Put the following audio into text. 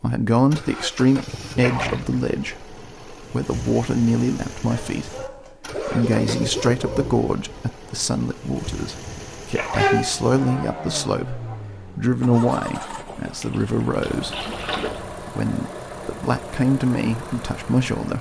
I had gone to the extreme edge of the ledge, where the water nearly lapped my feet, and gazing straight up the gorge at the sunlit waters, kept backing slowly up the slope, driven away as the river rose, when the black came to me and touched my shoulder.